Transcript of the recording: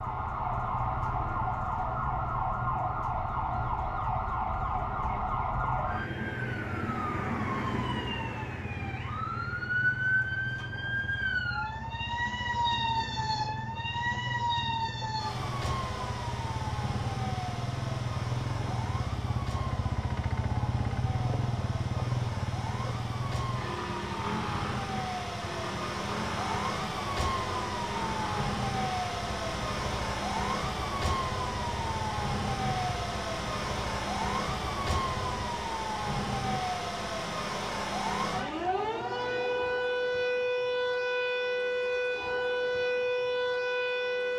(no speech)